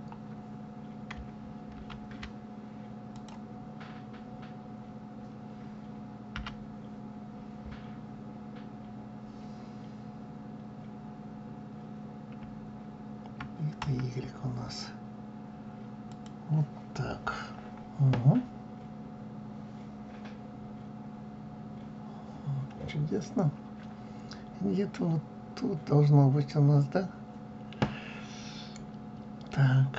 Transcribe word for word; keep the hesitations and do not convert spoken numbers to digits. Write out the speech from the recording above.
Это Y у нас. Вот так. Угу. Чудесно. Где-то вот тут должно быть у нас, да? Так.